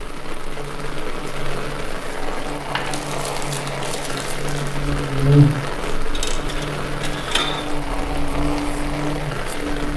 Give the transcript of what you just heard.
(no speech)